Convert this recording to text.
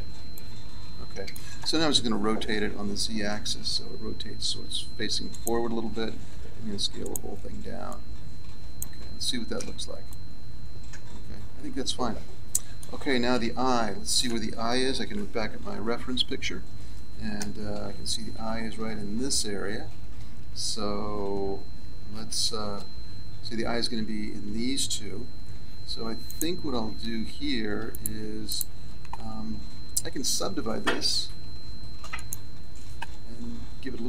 Okay, so now I'm just going to rotate it on the z-axis, so it rotates so it's facing forward a little bit. I'm going to scale the whole thing down. Okay, let's see what that looks like. Okay, I think that's fine. Okay, now the eye. Let's see where the eye is. I can look back at my reference picture, and I can see the eye is right in this area. So let's see, the eye is going to be in these two. So I think what I'll do here is I can subdivide this and give it a little